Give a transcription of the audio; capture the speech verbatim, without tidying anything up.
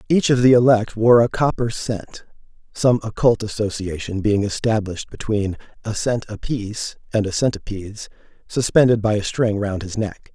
Each of the elect wore a copper cent, some occult association being established between a cent apiece and a centipede's, suspended by a string round his neck.